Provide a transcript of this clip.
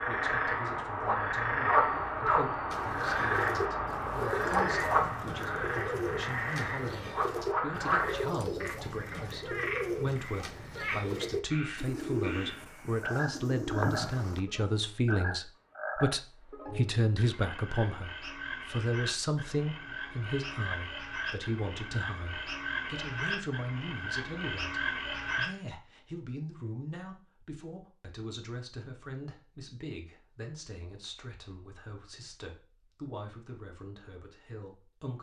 We expect a visit from Valentine and hope to see you visit. Which is a confirmation on the holiday. We are to get Charles to break post. Wentworth, by which the two faithful lovers were at last led to understand each other's feelings. But he turned his back upon her, for there was something in his eye that he wanted to hide. Get away from my knees at any rate. There, he'll be in the room now, before... The letter was addressed to her friend Miss Bigg, then staying at Streatham with her sister, the wife of the Reverend Herbert Hill, uncle